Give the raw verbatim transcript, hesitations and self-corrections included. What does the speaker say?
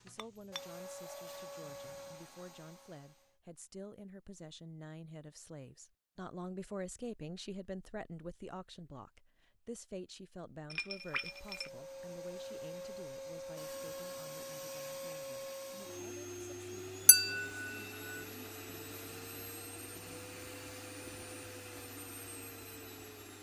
He sold one of John's sisters to Georgia, and before John fled, had still in her possession nine head of slaves. Not long before escaping, she had been threatened with the auction block. This fate she felt bound to avert if possible, and the way she aimed to do it was by escaping on the Underground Railroad. She had already succeeded in